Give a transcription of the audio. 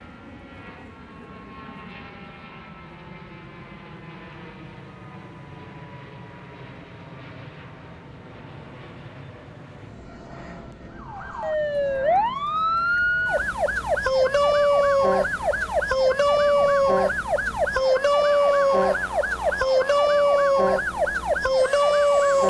(no speech)